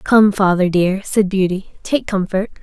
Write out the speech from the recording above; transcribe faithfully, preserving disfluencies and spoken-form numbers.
"Come, father dear," said Beauty, "take comfort.